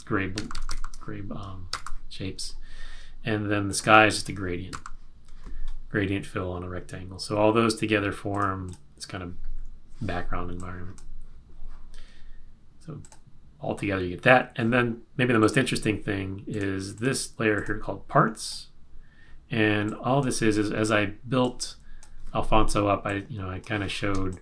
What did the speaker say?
gray shapes. And then the sky is just a gradient fill on a rectangle. So all those together form this kind of background environment. So all together you get that. And then maybe the most interesting thing is this layer here called parts. And all this is as I built Alfonso up, I kind of showed